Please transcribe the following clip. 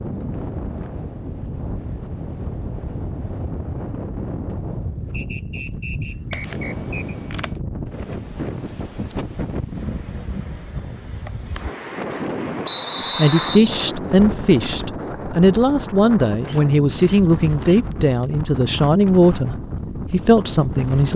And he fished, and at last one day, when he was sitting looking deep down into the shining water, he felt something on his